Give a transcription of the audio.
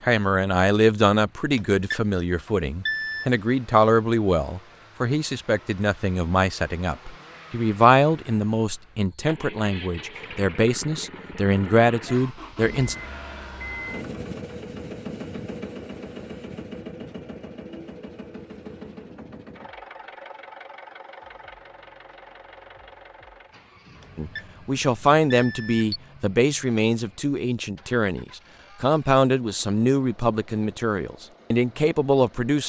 Hamer and I lived on a pretty good familiar footing, and agreed tolerably well, for he suspected nothing of my setting up. He reviled in the most intemperate language their baseness, their ingratitude, their we shall find them to be the base remains of two ancient tyrannies, compounded with some new republican materials, and incapable of producing